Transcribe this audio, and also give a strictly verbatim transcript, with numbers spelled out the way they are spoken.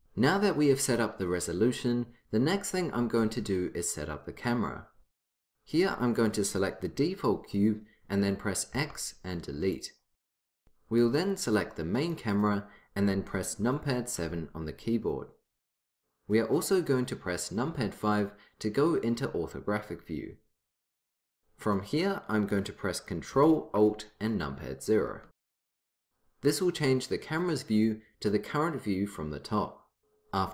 Now that we have set up the resolution, the next thing I'm going to do is set up the camera. Here I'm going to select the default cube and then press X and delete. We'll then select the main camera and then press numpad seven on the keyboard. We are also going to press numpad five to go into orthographic view. From here I'm going to press control alt and numpad zero. This will change the camera's view to the current view from the top. After